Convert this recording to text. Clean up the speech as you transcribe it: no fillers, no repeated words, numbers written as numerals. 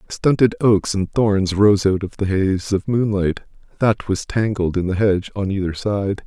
Stunted oaks and thorns rose out of the haze of moonlight that was tangled in the hedge on either side.